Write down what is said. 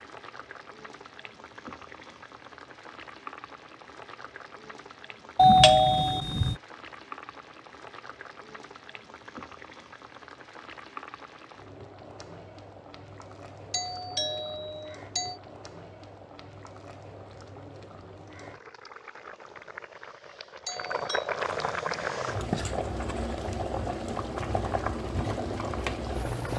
(no speech)